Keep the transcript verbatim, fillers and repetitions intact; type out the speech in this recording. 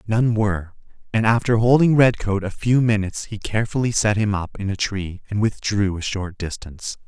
None were, and after holding Redcoat a few minutes he carefully set him up in a tree and withdrew a short distance.